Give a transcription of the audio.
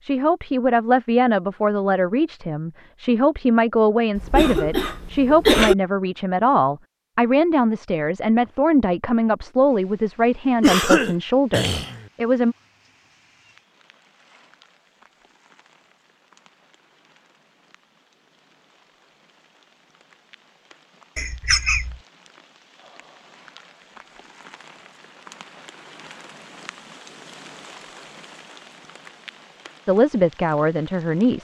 She hoped he would have left Vienna before the letter reached him. She hoped he might go away in spite of it. She hoped it might never reach him at all. I ran down the stairs and met Thorndyke coming up slowly with his right hand on Tolson's shoulder. It was a... Elizabeth Gower than to her niece.